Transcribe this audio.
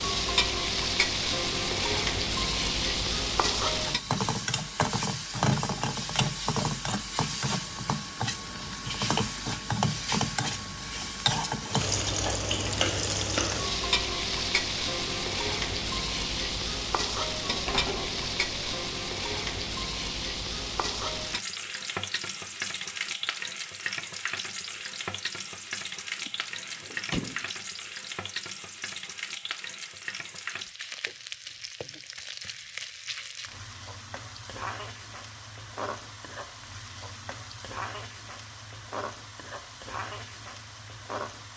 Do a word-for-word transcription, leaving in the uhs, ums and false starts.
Bye.